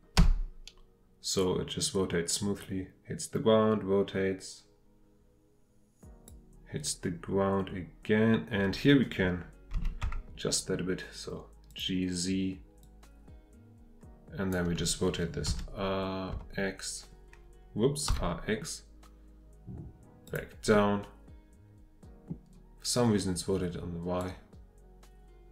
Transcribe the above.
So it just rotates smoothly, hits the ground, rotates, hits the ground again, and here we can adjust that a bit. So GZ, and then we just rotate this RX, RX, back down. For some reason it's rotated on the Y.